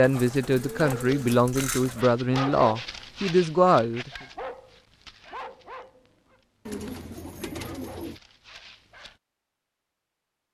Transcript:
then visited the country belonging to his brother-in-law. He disguised.